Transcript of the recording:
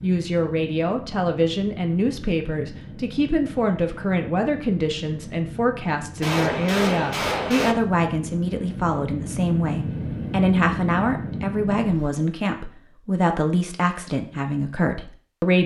Use your radio, television, and newspapers to keep informed of current weather conditions and forecasts in your area. 3 other wagons immediately followed in the same way, and in half an hour, every wagon was in camp, without the least accident having occurred.